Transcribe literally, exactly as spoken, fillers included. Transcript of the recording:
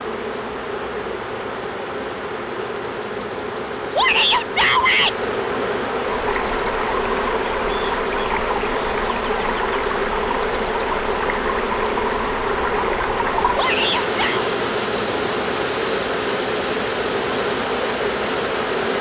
What are you doing? What are you doing?